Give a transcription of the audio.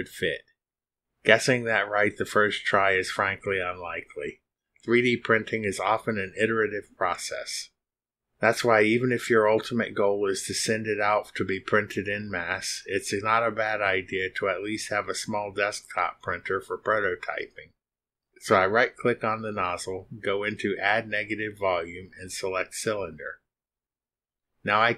fit. Guessing that right the first try is frankly unlikely. 3D printing is often an iterative process. That's why even if your ultimate goal is to send it out to be printed en masse, it's not a bad idea to at least have a small desktop printer for prototyping. So I right-click on the nozzle, go into Add Negative Volume, and select Cylinder. Now I